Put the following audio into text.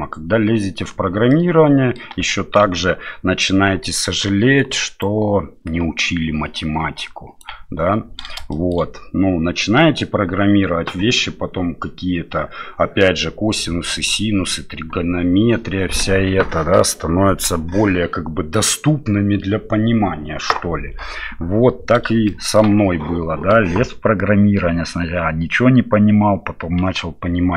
Когда лезете в программирование, еще также начинаете сожалеть, что не учили математику. Да? Вот. Ну, начинаете программировать вещи, потом какие-то, опять же, косинусы, синусы, тригонометрия, вся это, да, становятся более как бы доступными для понимания, что ли. Вот так и со мной было, да, лез в программирование, сначала ничего не понимал, потом начал понимать.